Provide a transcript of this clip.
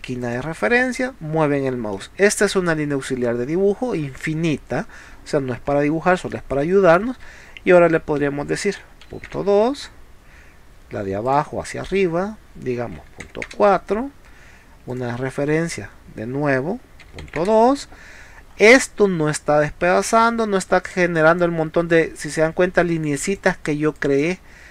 esquina de referencia, mueven el mouse. Esta es una línea auxiliar de dibujo infinita, o sea, no es para dibujar, solo es para ayudarnos. Y ahora le podríamos decir punto 2, la de abajo hacia arriba, digamos punto 4, una referencia de nuevo, punto 2. Esto no está despedazando, no está generando el montón de, si se dan cuenta, lineecitas que yo creé